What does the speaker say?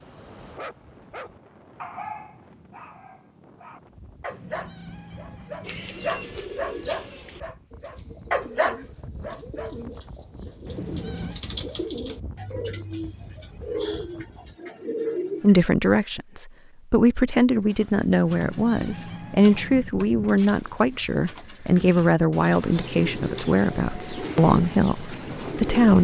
In different directions, but we pretended we did not know where it was, and in truth we were not quite sure, and gave a rather wild indication of its whereabouts. Long Hill. The town